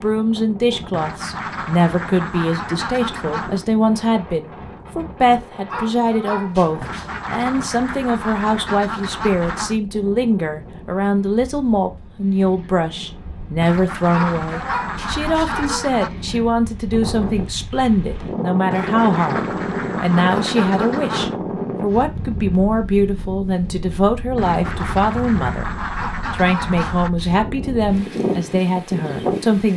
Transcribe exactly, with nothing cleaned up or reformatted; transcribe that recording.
brooms and dishcloths never could be as distasteful as they once had been, for Beth had presided over both, and something of her housewifely spirit seemed to linger around the little mop and the old brush, never thrown away. She had often said she wanted to do something splendid, no matter how hard, and now she had her wish, for what could be more beautiful than to devote her life to father and mother, trying to make home as happy to them as they had to her, something